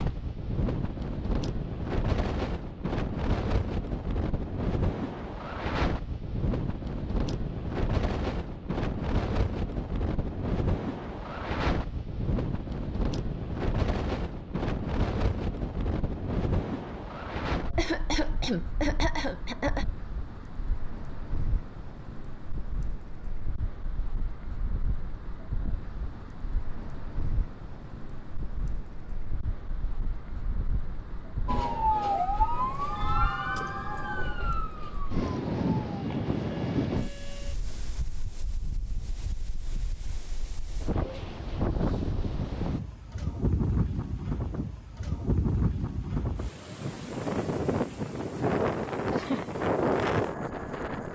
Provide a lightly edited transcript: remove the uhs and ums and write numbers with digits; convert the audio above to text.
(no speech)